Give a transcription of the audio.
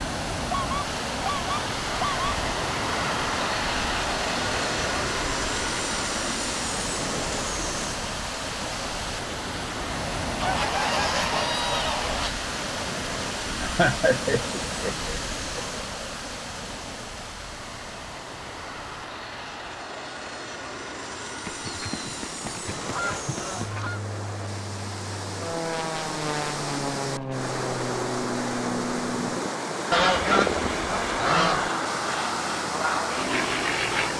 (no speech)